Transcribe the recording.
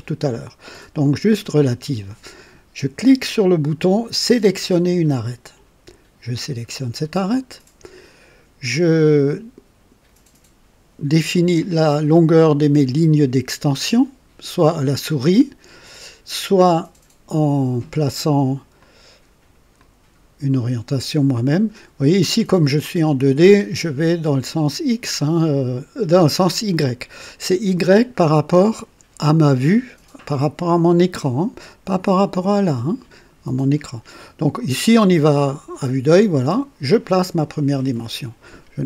tout à l'heure. Donc juste relative. Je clique sur le bouton « Sélectionner une arête ». Je sélectionne cette arête. Je définis la longueur de mes lignes d'extension, soit à la souris, soit en plaçant une orientation moi-même. Vous voyez ici, comme je suis en 2D, je vais dans le sens X, dans le sens Y. C'est Y par rapport à ma vue, par rapport à mon écran, pas par rapport à là, à mon écran. Donc ici, on y va à vue d'œil, voilà, je place ma première dimension.